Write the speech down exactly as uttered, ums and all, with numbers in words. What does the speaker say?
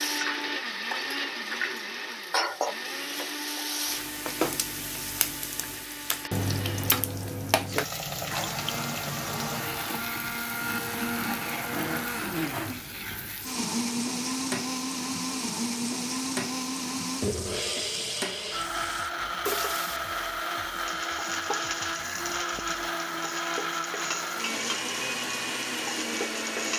(no speech)